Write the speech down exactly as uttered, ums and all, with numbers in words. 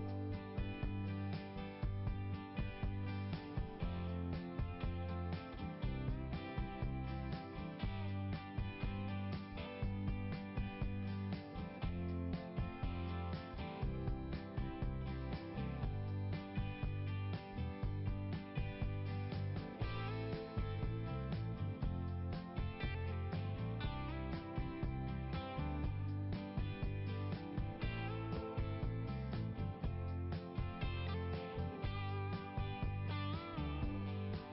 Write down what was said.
(no speech)